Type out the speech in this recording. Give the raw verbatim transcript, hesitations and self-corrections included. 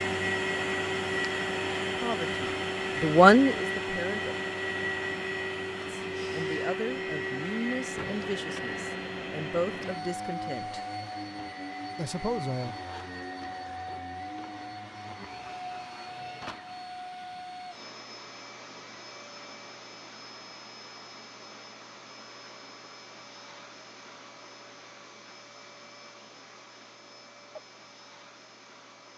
Poverty. The one is the parent of and the other of meanness and viciousness, and both of discontent. I suppose I am.